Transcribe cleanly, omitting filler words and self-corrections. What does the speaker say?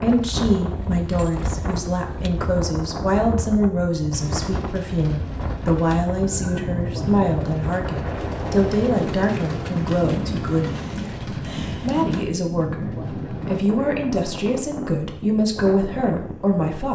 And she, my Doris, whose lap encloses Wild summer roses of sweet perfume, the while I sued her, smiled and hearkened, till daylight darkened from glow to gloom. Mattie is a worker. If you are industrious and good, you must go with her or my father.